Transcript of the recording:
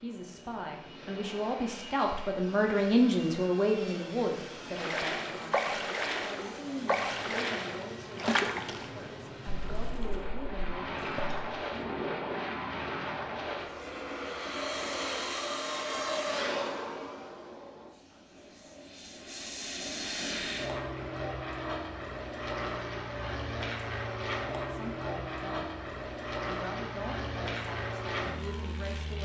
He's a spy, and we shall all be scalped by the murdering Injuns who are waiting in the wood, said